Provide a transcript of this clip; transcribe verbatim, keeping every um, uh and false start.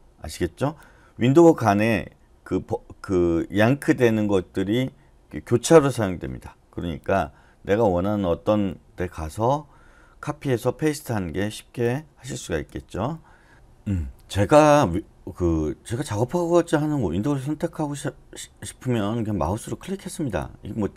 아시겠죠? 윈도우 간에 그, 그 양크 되는 것들이 교차로 사용됩니다. 그러니까 내가 원하는 어떤 데 가서 카피해서 페이스트 하는 게 쉽게 하실 수가 있겠죠. 음, 제가 그 제가 작업하고자 하는 윈도우를 선택하고 싶으면 그냥 마우스로 클릭했습니다. 이거 뭐